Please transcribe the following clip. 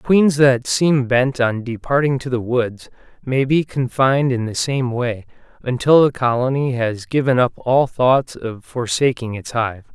Queens that seem bent on departing to the woods may be confined in the same way until the colony has given up all thoughts of forsaking its hive.